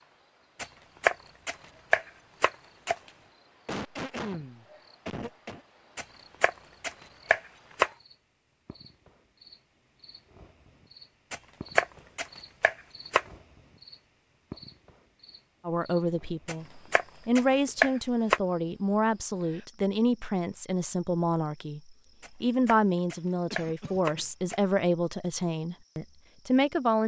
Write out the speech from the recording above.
Power over the people, and raised him to an authority more absolute than any prince in a simple monarchy, even by means of military force, is ever able to attain. To make a volunteer